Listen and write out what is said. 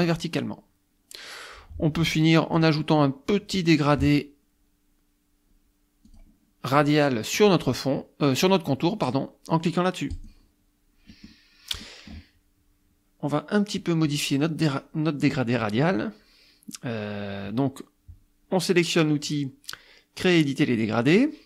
verticalement. On peut finir en ajoutant un petit dégradé radial sur notre fond, sur notre contour, pardon, en cliquant là-dessus. On va un petit peu modifier notre dégradé radial. Donc, on sélectionne l'outil Créer, éditer les dégradés.